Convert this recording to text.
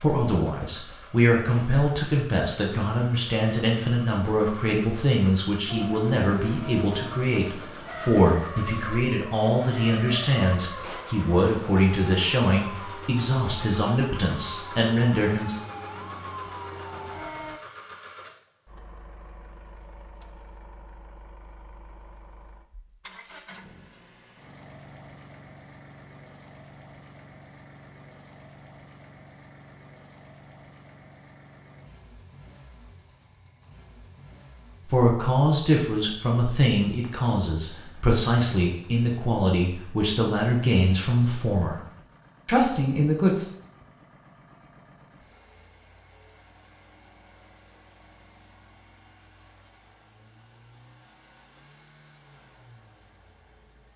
For otherwise we are compelled to confess that God understands an infinite number of creatable things which He will never be able to create. For if He created all that He understands, He would, according to this showing, exhaust His omnipotence and render Himself For a cause differs from a thing it causes, precisely in the quality which the latter gains from the former. Trusting in the goods.